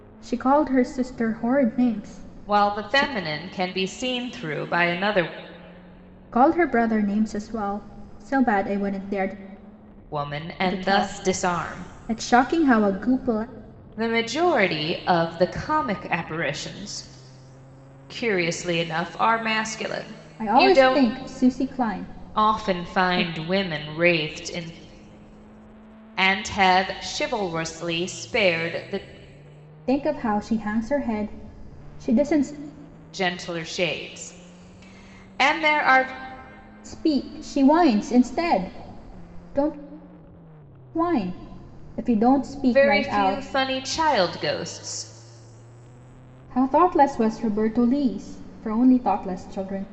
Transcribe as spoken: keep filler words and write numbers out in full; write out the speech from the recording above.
She called her sister horrid names, while the feminine can be seen through by another. Called her brother names as well, so bad I wouldn't dare woman and thus disarm. It's shocking how a goopal. The majority of the comic apparitions, curiously enough, are masculine. I always you don't think of Susie Klein. Often find women wraithed in and have chivalrously spared the. Think of how she hangs her head. She doesn't. Gentler shades. And there are. Speak. She whines instead. Don't whine. If you don't speak right out. Very few funny child ghosts. How thoughtless was Roberto Lees for only thoughtless children.